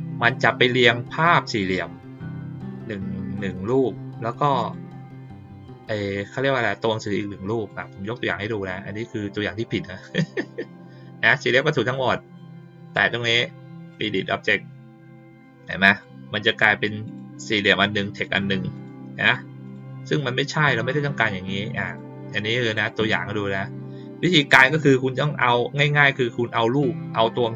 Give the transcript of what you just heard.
มันจะไปเรียงภาพสี่เหลี่ยมหนึ่งรูปแล้วก็เขาเรียกว่าอะไรตัวหนังสืออีก1รูปผมยกตัวอย่างให้ดูนะอันนี้คือตัวอย่างที่ผิดนะ select วัตถุทั้งหมดแต่ตรงนี้ edit object เห็นไหมมันจะกลายเป็นสี่เหลี่ยมอันหนึ่ง text อันหนึ่งนะซึ่งมันไม่ใช่เราไม่ได้ต้องการอย่างนี้อันนี้เลยนะตัวอย่างให้ดูนะวิธีการก็คือคุณต้องเอาง่ายๆคือคุณเอารูปเอาตัว